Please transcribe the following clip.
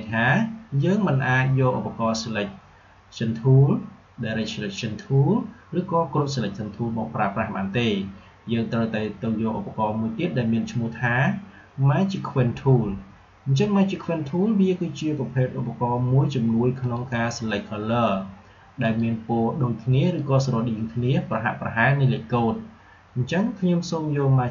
há dương mình ai vô ở có selection tool direct selection toolឬក៏ group selection tool មកប្រើប្រាស់បានទេយើងត្រូវតែទៅយកឧបករណ៍មួយទៀតដែលមានឈ្មោះថា magic queen tool អញ្ចឹង magic queen tool វាគឺជាប្រភេទឧបករណ៍មួយជំនួយក្នុងការ select color ដែលមានពណ៌ដូចគ្នាឬក៏ស្រដៀងគ្នាប្រហាក់ប្រហែលនៃលេខកូដអញ្ចឹងខ្ញុំសូមយក